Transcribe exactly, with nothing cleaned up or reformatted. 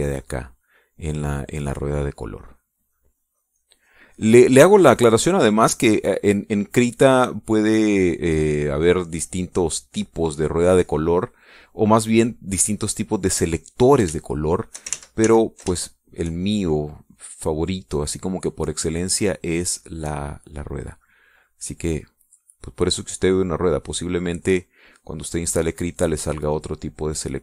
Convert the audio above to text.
de acá, en la, en la rueda de color. Le, le hago la aclaración además que en, en Krita puede eh, haber distintos tipos de rueda de color, o más bien distintos tipos de selectores de color, pero pues el mío favorito, así como que por excelencia, es la, la rueda. Así que pues por eso que usted ve una rueda, posiblemente cuando usted instale Krita le salga otro tipo de selector.